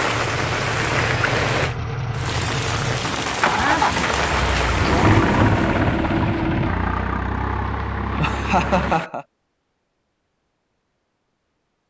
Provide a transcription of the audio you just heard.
(no speech)